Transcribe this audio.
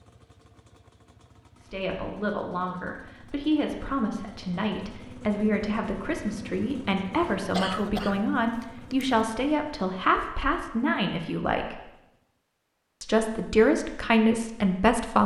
stay up a little longer, but he has promised that tonight, as we are to have the Christmas tree and ever so much will be going on, you shall stay up till 9:30 if you like. It's just the dearest kindness and best father